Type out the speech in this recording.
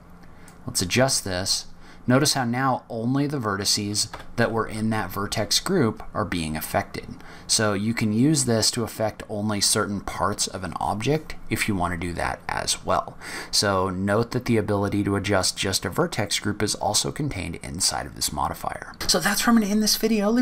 Let's adjust this. Notice how now only the vertices that were in that vertex group are being affected. So you can use this to affect only certain parts of an object if you want to do that as well. So note that the ability to adjust just a vertex group is also contained inside of this modifier. So that's where I'm going to end this video.